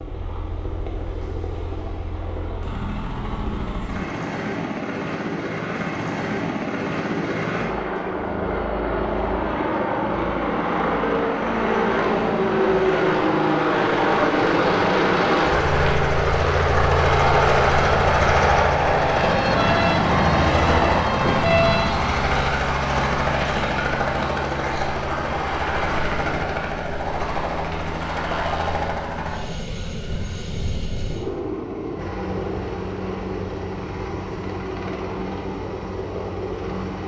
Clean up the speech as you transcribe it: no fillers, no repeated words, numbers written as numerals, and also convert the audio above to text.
(no speech)